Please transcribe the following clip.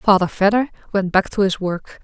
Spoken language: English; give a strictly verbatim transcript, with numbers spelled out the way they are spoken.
Father Vedder went back to his work.